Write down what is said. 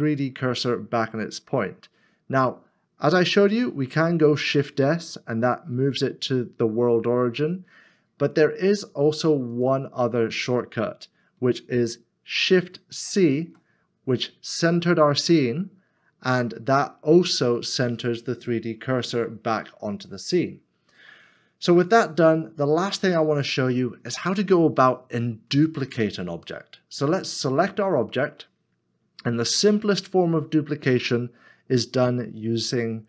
3D cursor back on its point. Now, as I showed you, we can go Shift S and that moves it to the world origin, but there is also one other shortcut, which is Shift C, which centered our scene, and that also centers the 3D cursor back onto the scene. So with that done, the last thing I want to show you is how to go about and duplicate an object. So let's select our object, and the simplest form of duplication is done using